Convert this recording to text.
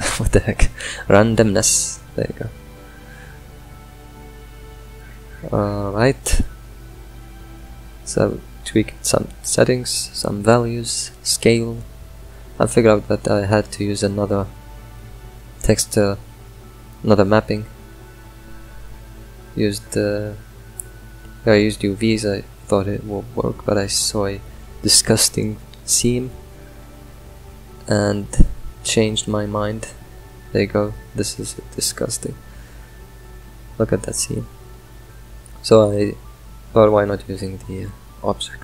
What the heck? Randomness. There you go. Alright. So tweak some settings, some values, scale. I figured out that I had to use another text, another mapping. I used UVs. I thought it would work, but I saw a disgusting seam and changed my mind. There you go. This is disgusting. Look at that seam. So I thought, why not using the object?